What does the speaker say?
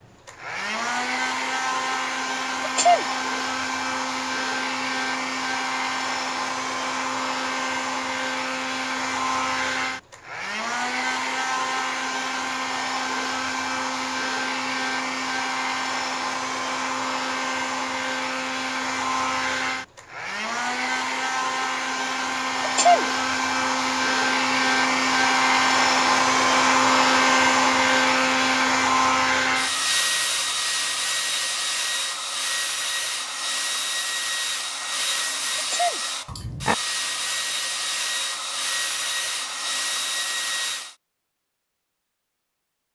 (no speech)